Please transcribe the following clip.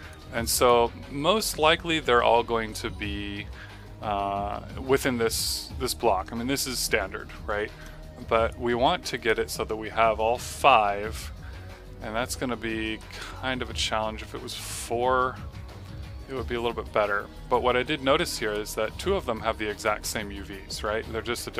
And so most likely they're all going to be within this block. I mean, this is standard, right? But we want to get it so that we have all 5, and that's going to be kind of a challenge. If it was 4, it would be a little bit better. But what I did notice here is that 2 of them have the exact same UVs, right? They're just a